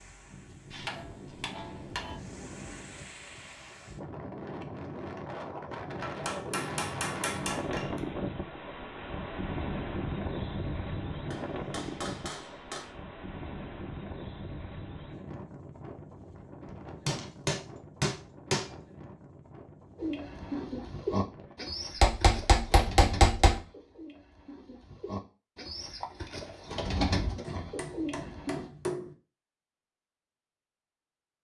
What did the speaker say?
(no speech)